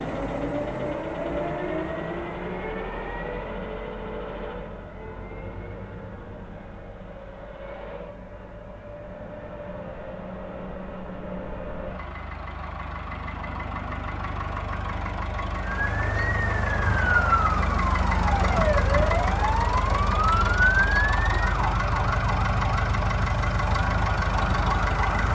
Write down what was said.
(no speech)